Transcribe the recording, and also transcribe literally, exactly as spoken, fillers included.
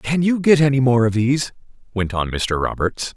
"Can you get any more of these?" went on Mister Roberts.